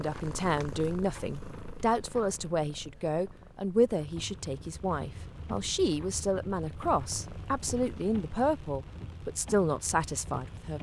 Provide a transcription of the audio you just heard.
up in town doing nothing, doubtful as to where he should go and whither he should take his wife, while she was still at Manor Cross, absolutely in the purple, but still not satisfied with her